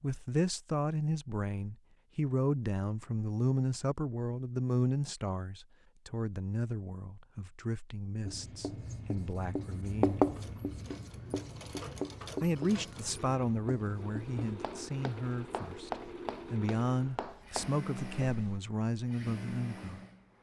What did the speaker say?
With this thought in his brain, he rode down from the luminous upper world of the moon and stars toward the nether world of drifting mists and black ravine. They had reached the spot on the river where he had seen her first, and beyond, the smoke of the cabin was rising above the undergrowth.